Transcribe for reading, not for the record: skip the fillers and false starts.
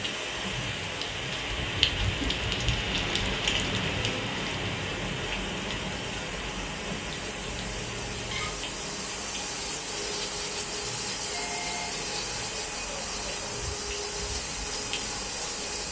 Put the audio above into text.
(no speech)